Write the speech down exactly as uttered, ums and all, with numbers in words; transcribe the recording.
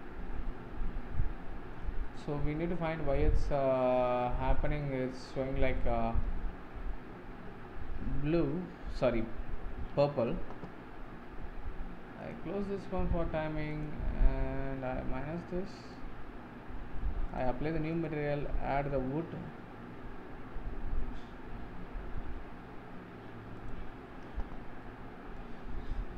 So we need to find why it's uh, happening. It's showing like uh, blue, sorry, purple. I close this one for timing and I minus this. I apply the new material, add the wood.